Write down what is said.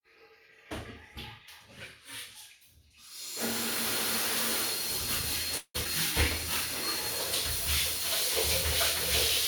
(no speech)